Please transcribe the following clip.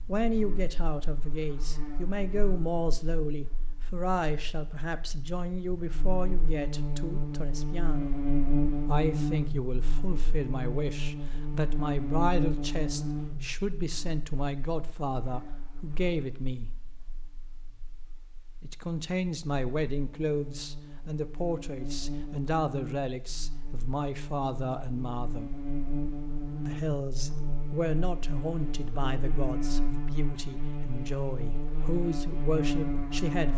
When you get out of the gates, you may go more slowly, for I shall perhaps join you before you get to Torrespiano. I think you will fulfill my wish that my bridal chest should be sent to my godfather, who gave it me. It contains my wedding clothes and the portraits and other relics of my father and mother. The hills were not haunted by the gods of beauty and joy, whose worship she had